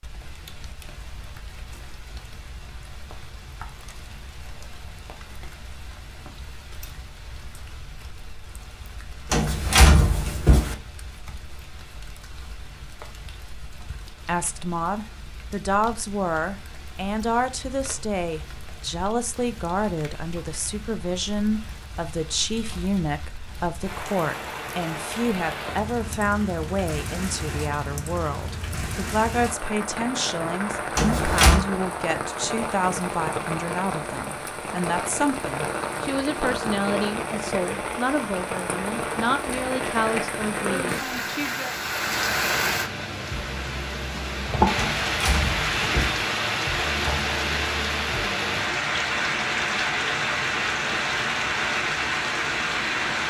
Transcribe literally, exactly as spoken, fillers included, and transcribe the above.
asked Maud. The dogs were, and are to this day, jealously guarded under the supervision of the chief eunuch of the court, and few have ever found their way into the outer world. The blackguards pay ten shillings, and the pound you will get two thousand five hundred out of them, and that's something. She was a personality, a soul, not a vulgar woman, not merely callous or greedy.